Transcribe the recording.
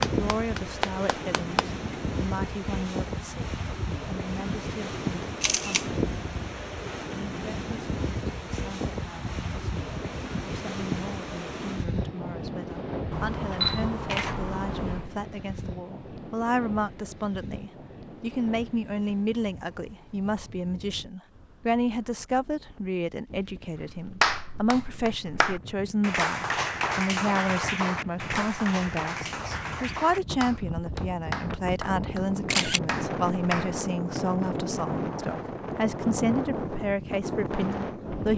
Glory of the starlit heavens, the mighty wonder of the sea, and the majesty of Kings comprehend not. The breathless waters of the sunset hour whisper of something more than the thunder of tomorrow's weather. Aunt Helen turned the face of the large mirror flat against the wall. "Well," I remarked despondently, "you can make me only middling ugly. You must be a magician." Granny had discovered, reared, and educated him. Among professions he had chosen the bar, and was now one of Sydney's most promising young barristers. He was quite a champion on the piano, and played Aunt Helen's accompaniments while he made her sing song after song. Has consented to prepare a case for opinion, though